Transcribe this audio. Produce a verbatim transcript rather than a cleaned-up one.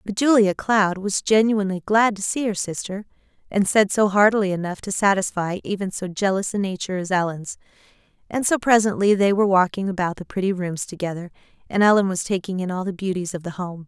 But Julia Cloud was genuinely glad to see her sister, and said so heartily enough to satisfy even so jealous a nature as Ellen's. And so presently they were walking about the pretty rooms together, and Ellen was taking in all the beauties of the home.